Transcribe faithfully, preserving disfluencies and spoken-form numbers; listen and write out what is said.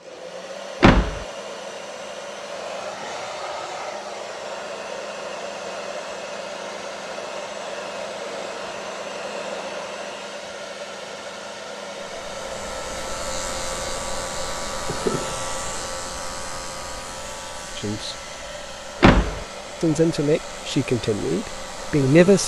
Since intellect, she continued, being never